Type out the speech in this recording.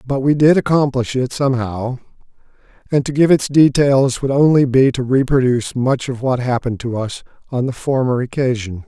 but we did accomplish it somehow, and to give its details would only be to reproduce much of what happened to us on the former occasion.